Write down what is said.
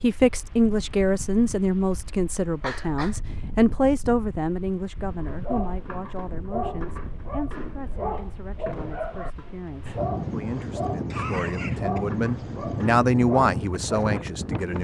He fixed English garrisons in their most considerable towns and placed over them an English governor who might watch all their motions and suppress any insurrection on its first appearance. Really interested in the story of the Tin Woodman, and now they knew why he was so anxious to get a new